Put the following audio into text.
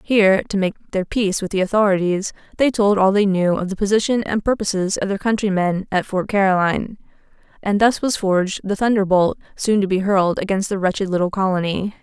Here, to make their peace with the authorities, they told all they knew of the position and purposes of their countrymen at Fort Caroline. And thus was forged the thunderbolt soon to be hurled against the wretched little colony.